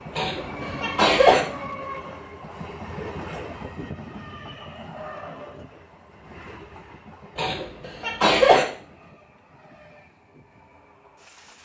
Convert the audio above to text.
(no speech)